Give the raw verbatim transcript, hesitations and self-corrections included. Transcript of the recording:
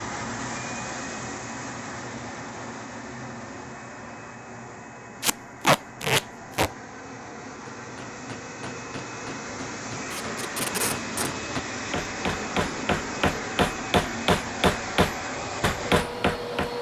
(no speech)